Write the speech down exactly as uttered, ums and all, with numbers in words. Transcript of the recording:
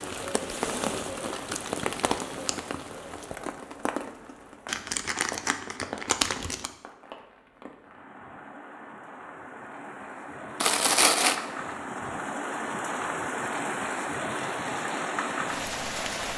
(no speech)